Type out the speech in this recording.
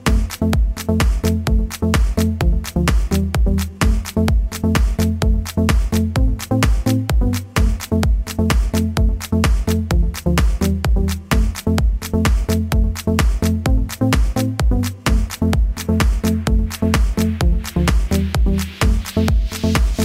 (no speech)